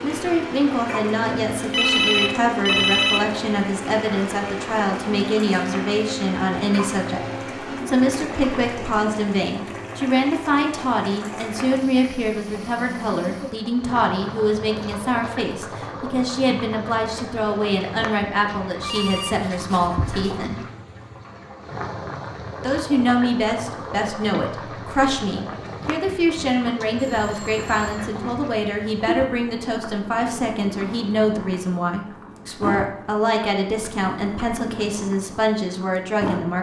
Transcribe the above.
Mr. Winkle had not yet sufficiently recovered the recollection of his evidence at the trial to make any observation on any subject, so Mr. Pickwick paused in vain. She ran to find Toddy, and soon reappeared with recovered color, leading Toddy, who was making a sour face because she had been obliged to throw away an unripe apple that she had set her small teeth in. Those who know me best know it. Crush me. Here the fierce gentleman rang the bell with great violence and told the waiter he'd better bring the toast in 5 seconds or he'd know the reason why. Books were alike at a discount, and pencil cases and sponges were a drug in the market.